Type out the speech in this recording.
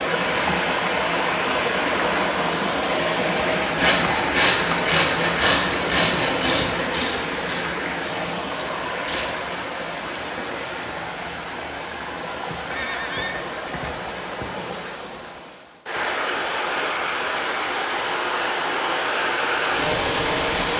(no speech)